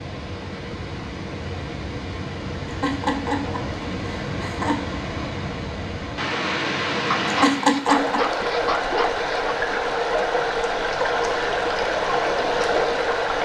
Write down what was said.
(no speech)